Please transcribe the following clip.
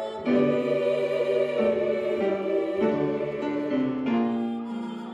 (no speech)